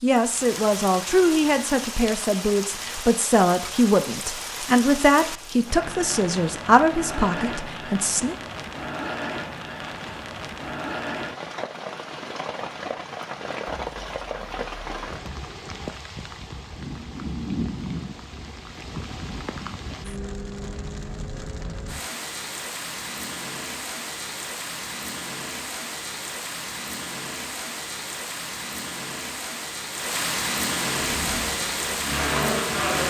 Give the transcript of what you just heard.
Yes, it was all true he had such a pair, said Boots, but sell it he wouldn't. And with that he took the scissors out of his pocket and snipped.